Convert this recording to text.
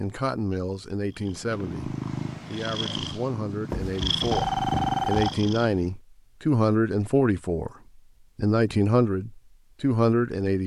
and cotton mills in 1870. The average was 184. In 1890, 244. In 1900, 280.